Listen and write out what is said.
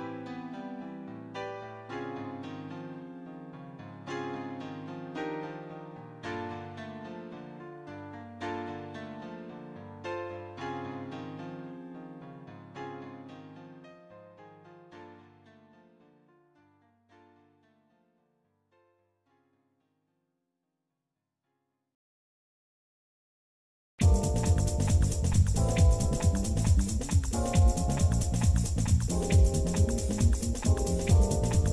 (no speech)